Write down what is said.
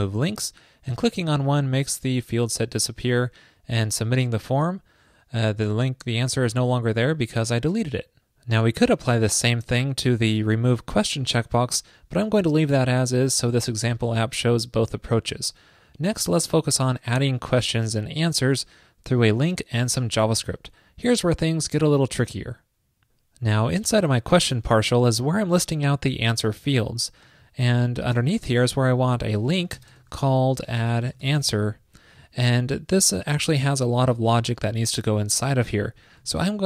of links, and clicking on one makes the field set disappear, and submitting the form, the answer is no longer there because I deleted it. Now we could apply the same thing to the remove question checkbox, but I'm going to leave that as is so this example app shows both approaches. Next, let's focus on adding questions and answers through a link and some JavaScript. Here's where things get a little trickier. Now inside of my question partial is where I'm listing out the answer fields, and underneath here is where I want a link called add answer, and this actually has a lot of logic that needs to go inside of here. So I'm going